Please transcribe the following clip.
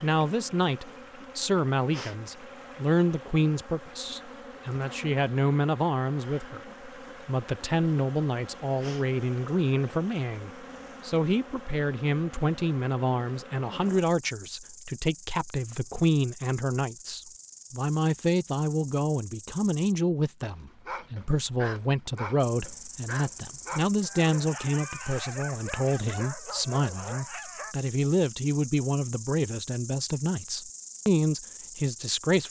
Now this knight, Sir Maleagans, learned the queen's purpose, and that she had no men of arms with her, but the 10 noble knights all arrayed in green for Maying. So he prepared him 20 men of arms and 100 archers to take captive the queen and her knights. By my faith I will go and become an angel with them. And Percival went to the road and met them. Now this damsel came up to Percival and told him, smiling, that if he lived he would be one of the bravest and best of knights. Means his disgraceful